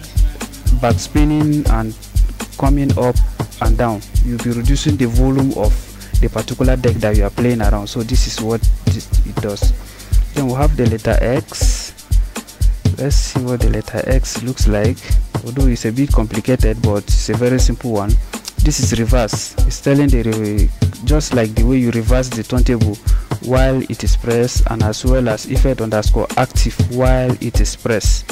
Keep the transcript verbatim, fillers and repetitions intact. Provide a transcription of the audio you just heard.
back spinning and coming up and down, you'll be reducing the volume of the particular deck that you are playing around. So this is what it does. Then we'll have the letter X. Let's see what the letter X looks like, although it's a bit complicated, but it's a very simple one. This is reverse. It's telling the just like the way you reverse the turntable while it is pressed, and as well as effect underscore active while it is pressed.